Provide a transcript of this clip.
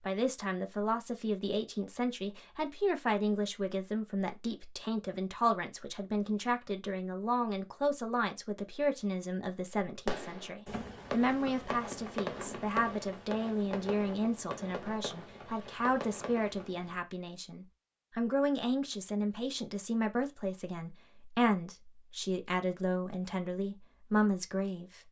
By this time the philosophy of the 18th century had purified English Whiggism from that deep taint of intolerance which had been contracted during a long and close alliance with the Puritanism of the 17th century. The memory of past defeats, the habit of daily enduring insult and oppression, had cowed the spirit of the unhappy nation. "I'm growing anxious and impatient to see my birthplace again. And," she added low and tenderly, "Mamma's grave."